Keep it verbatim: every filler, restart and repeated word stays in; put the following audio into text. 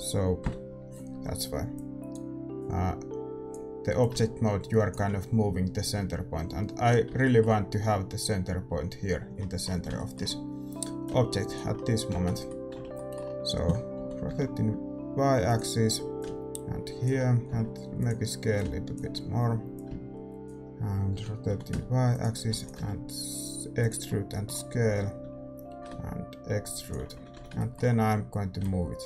so that's fine. Uh, the object mode, you are kind of moving the center point, and I really want to have the center point here in the center of this object at this moment. So rotate in y-axis and here, and maybe scale a little bit more, and rotate in y-axis and extrude and scale and extrude, and then I'm going to move it